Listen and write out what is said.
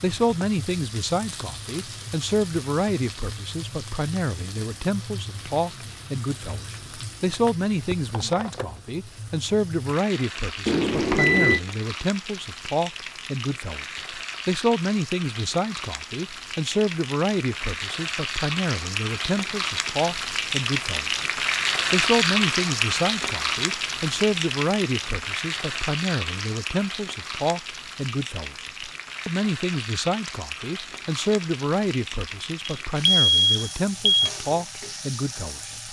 They sold many things besides coffee, and served a variety of purposes, but primarily they were temples of talk and good fellowship. They sold many things besides coffee, and served a variety of purposes, but primarily they were temples of talk and good fellowship. They sold many things besides coffee, and served a variety of purposes, but primarily they were temples of talk and good fellowship. They sold many things besides coffee, and served a variety of purposes, but primarily they were temples of talk and good fellowship. Many things besides coffee, and served a variety of purposes, but primarily they were temples of talk and good fellowship.